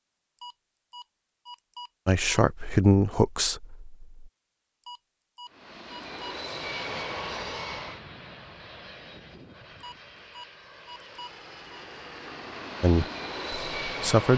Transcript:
Nice sharp hidden hooks. And suffered.